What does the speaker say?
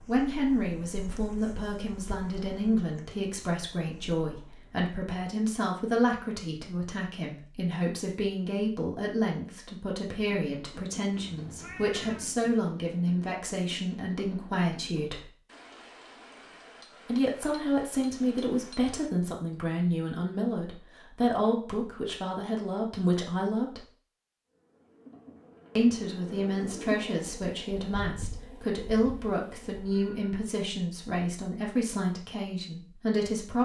When Henry was informed that Perkin landed in England, he expressed great joy and prepared himself with alacrity to attack him, in hopes of being able at length to put a period to pretensions which had so long given him vexation and inquietude. And yet somehow it seemed to me that it was better than something brand new and unmellowed, that old book which Father had loved and which I loved. Acquainted with the immense treasures which he had amassed, could ill brook the new impositions raised on every slight occasion, and it is probable